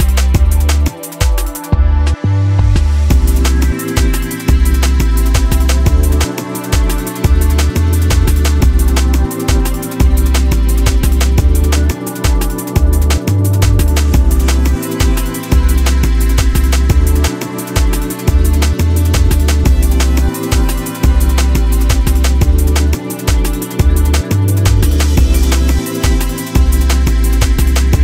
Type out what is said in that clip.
(no speech)